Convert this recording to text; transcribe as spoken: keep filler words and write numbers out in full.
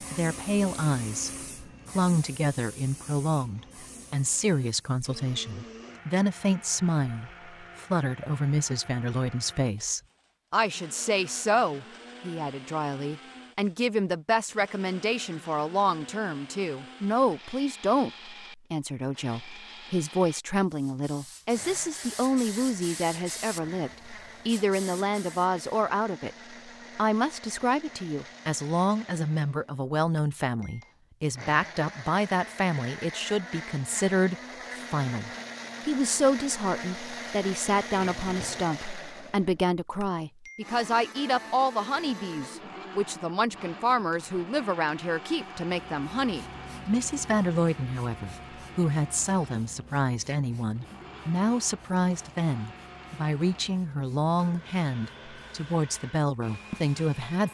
Their pale eyes clung together in prolonged and serious consultation. Then a faint smile fluttered over Missus van der Luyden's face. "I should say so," he added dryly, "and give him the best recommendation for a long term, too." "No, please don't," answered Ojo, his voice trembling a little, "as this is the only Woozy that has ever lived, either in the land of Oz or out of it. I must describe it to you." As long as a member of a well-known family is backed up by that family, it should be considered final. He was so disheartened that he sat down upon a stump and began to cry. "Because I eat up all the honeybees, which the Munchkin farmers who live around here keep to make them honey." Missus van der Luyden, however, who had seldom surprised anyone, now surprised them by reaching her long hand towards the bell rope. Thing to have had